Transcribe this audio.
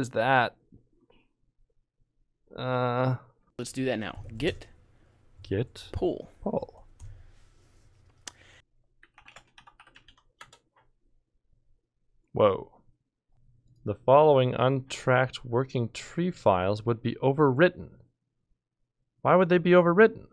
is that? Let's do that now. Get pull. Whoa. The following untracked working tree files would be overwritten. Why would they be overwritten?